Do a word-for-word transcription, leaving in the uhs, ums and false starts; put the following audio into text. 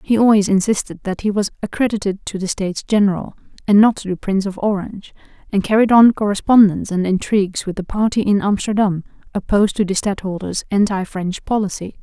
He always insisted that he was accredited to the States General and not to the Prince of Orange, and carried on correspondence and intrigues with the party in Amsterdam, opposed to the stadholder's anti-French policy.